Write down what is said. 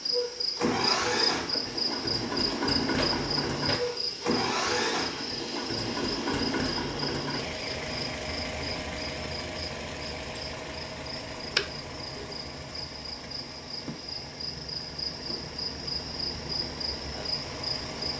(no speech)